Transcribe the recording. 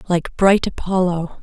like bright Apollo.